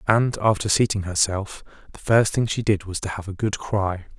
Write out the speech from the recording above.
and after seating herself, the first thing she did was to have a good cry.